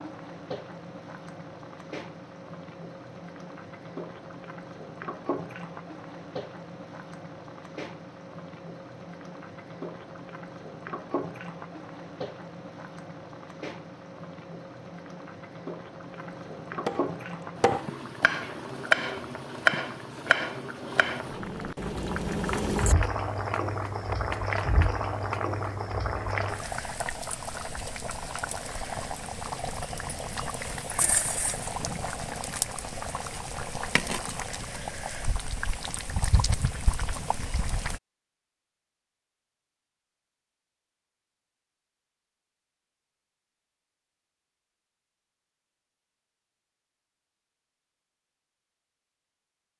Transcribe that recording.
(no speech)